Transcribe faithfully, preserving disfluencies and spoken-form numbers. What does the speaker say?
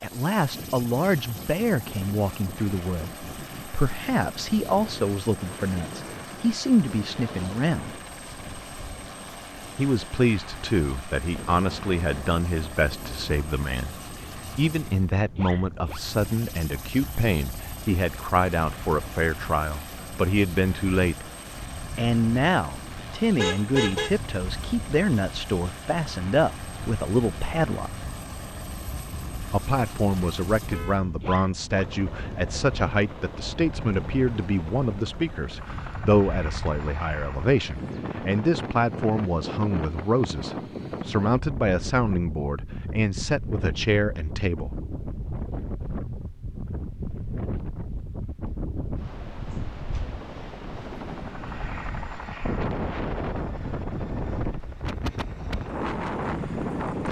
At last, a large bear came walking through the wood. Perhaps he also was looking for nuts. He seemed to be sniffing around. He was pleased, too, that he honestly had done his best to save the man. Even in that moment of sudden and acute pain, he had cried out for a fair trial, but he had been too late. And now, Timmy and Goody Tiptoes keep their nut store fastened up with a little padlock. A platform was erected round the bronze statue at such a height that the statesman appeared to be one of the speakers, though at a slightly higher elevation, and this platform was hung with roses, surmounted by a sounding board, and set with a chair and table.